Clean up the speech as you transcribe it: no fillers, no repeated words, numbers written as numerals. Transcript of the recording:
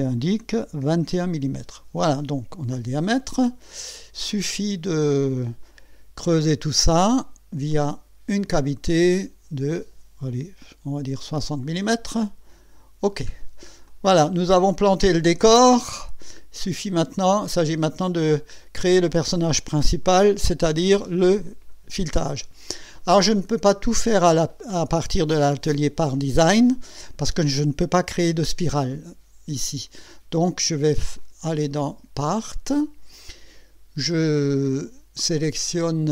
indique 21 mm. Voilà, donc on a le diamètre. Suffit de creuser tout ça via une cavité de, allez, on va dire 60 mm. Ok. Voilà, nous avons planté le décor. Il s'agit maintenant de créer le personnage principal, c'est-à-dire le filetage. Alors je ne peux pas tout faire à partir de l'atelier Part Design, parce que je ne peux pas créer de spirale ici. Donc je vais aller dans Part, je sélectionne